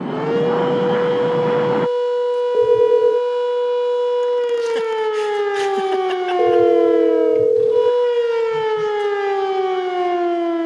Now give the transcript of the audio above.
(no speech)